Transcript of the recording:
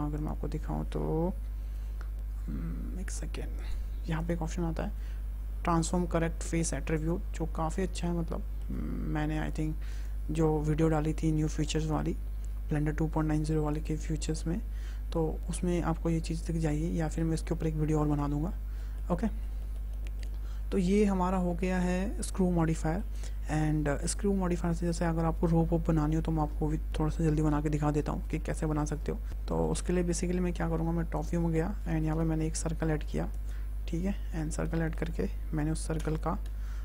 अगर मैं आपको दिखाऊं तो एक सेकेंड, यहाँ पे एक ऑप्शन आता है ट्रांसफॉर्म करेक्ट फेस एट्रीब्यूट, जो काफ़ी अच्छा है। मतलब मैंने आई थिंक जो वीडियो डाली थी न्यू फीचर्स वाली ब्लेंडर 2.90 वाले के फीचर्स में, तो उसमें आपको ये चीज़ दिख जाएगी, या फिर मैं इसके ऊपर एक वीडियो और बना दूंगा। ओके, तो ये हमारा हो गया है screw modifier. And screw modifier से जैसे अगर आपको रोप बनानी हो तो मैं आपको भी थोड़ा सा जल्दी बना के दिखा देता हूँ कि कैसे बना सकते हो। तो उसके लिए बेसिकली मैं क्या करूँगा, मैं टॉप व्यू में गया एंड यहाँ पे मैंने एक सर्कल ऐड किया, ठीक है। एंड सर्कल ऐड करके मैंने उस सर्कल का